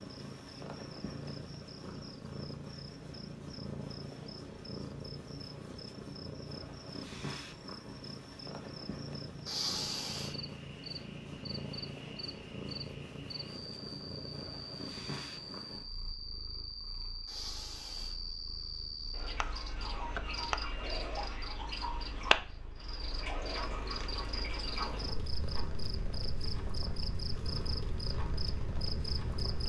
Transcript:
(no speech)